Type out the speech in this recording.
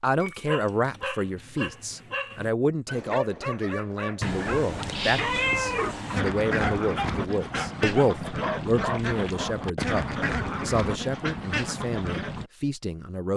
I don't care a rap for your feasts, and I wouldn't take all the tender young lambs in the world. That is, and away ran the wolf to the woods. The wolf, lurking near the shepherd's hut, saw the shepherd and his family feasting on a roast